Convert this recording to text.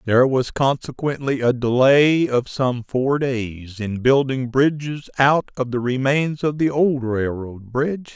There was consequently a delay of some 4 days in building bridges out of the remains of the old railroad bridge.